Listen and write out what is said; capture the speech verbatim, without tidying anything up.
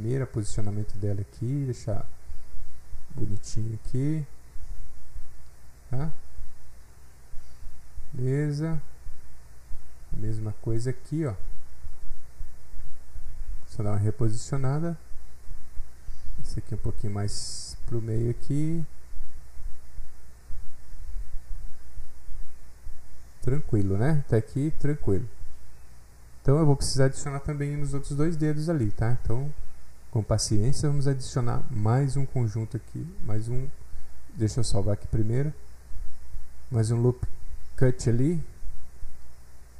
Primeiro posicionamento dela aqui, deixar bonitinho aqui, tá? Beleza. A mesma coisa aqui, ó. Só dar uma reposicionada. Esse aqui um pouquinho mais pro meio aqui. Tranquilo, né? Até aqui, tranquilo. Então eu vou precisar adicionar também nos outros dois dedos ali, tá? Então, com paciência, vamos adicionar mais um conjunto aqui. Mais um... Deixa eu salvar aqui primeiro. Mais um loop cut ali.